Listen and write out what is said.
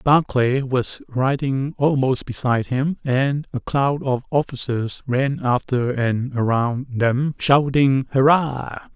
Barclay was riding almost beside him, and a cloud of officers ran after and around them, shouting, "Hurrah!"